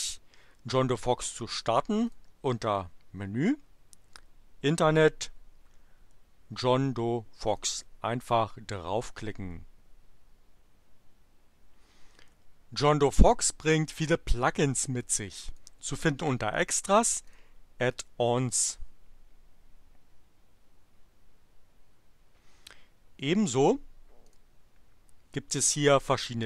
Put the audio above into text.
JohnDeFox zu starten unter Menü, Internet, JohnDeFox. Einfach draufklicken. JohnDeFox bringt viele Plugins mit sich, zu finden unter Extras, Add-ons. Ebenso gibt es hier verschiedene